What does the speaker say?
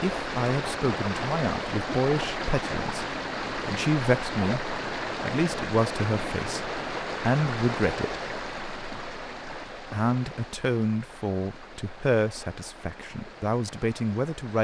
If I had spoken to my aunt with boyish petulance, and she vexed me, at least it was to her face, and regretted, and atoned for to her satisfaction. I was debating whether to write